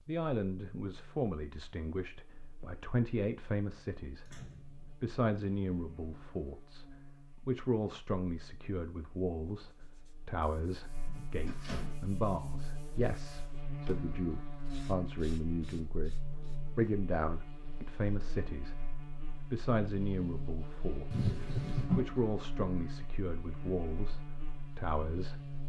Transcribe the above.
The island was formerly distinguished by 28 famous cities, besides innumerable forts, which were all strongly secured with walls, towers, gates, and bars. "Yes," said the Jew, answering the mute inquiry. "Bring him down." Famous cities, besides innumerable forts, which were all strongly secured with walls, towers,